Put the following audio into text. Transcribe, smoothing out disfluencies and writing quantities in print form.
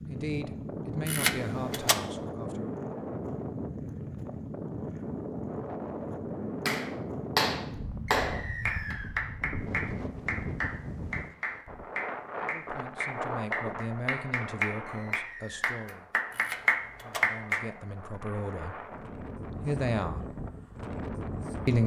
Indeed, it may not be a hard task after all. All points seem to make what the American interviewer calls a story. I could only get them in proper order. Here they are. Feeling